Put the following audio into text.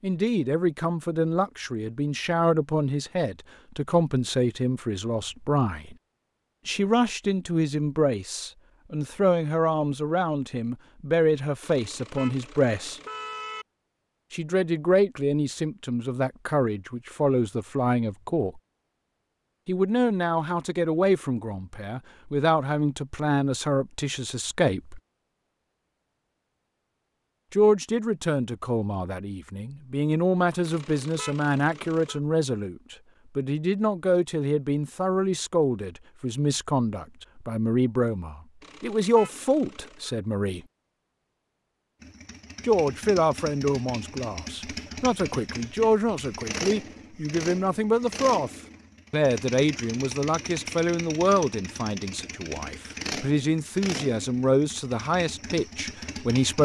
Indeed, every comfort and luxury had been showered upon his head to compensate him for his lost bride. She rushed into his embrace, and throwing her arms around him, buried her face upon his breast. She dreaded greatly any symptoms of that courage which follows the flying of cork. He would know now how to get away from Granpere without having to plan a surreptitious escape. George did return to Colmar that evening, being in all matters of business a man accurate and resolute, but he did not go till he had been thoroughly scolded for his misconduct by Marie Bromar. "It was your fault," said Marie. "George, fill our friend Ormond's glass." "Not so quickly, George, not so quickly. You give him nothing but the froth." Declared that Adrian was the luckiest fellow in the world in finding such a wife, but his enthusiasm rose to the highest pitch when he spoke